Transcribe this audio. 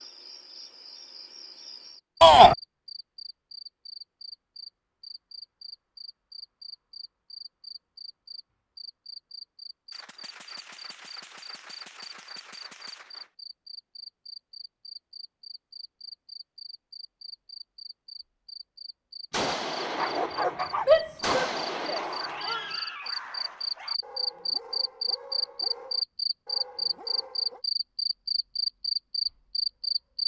Oh!